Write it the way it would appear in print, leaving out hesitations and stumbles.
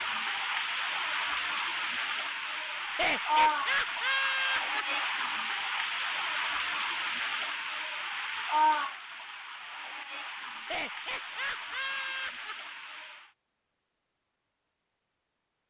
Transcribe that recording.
(no speech)